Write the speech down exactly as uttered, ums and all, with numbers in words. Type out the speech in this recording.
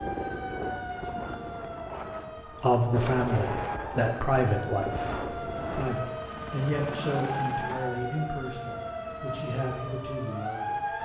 of the family, that private life. Private, and yet so entirely impersonal, which he had hitherto denied.